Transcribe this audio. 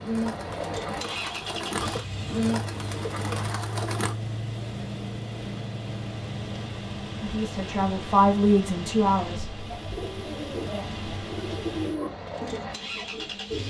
Beast had traveled 5 leagues in 2 hours.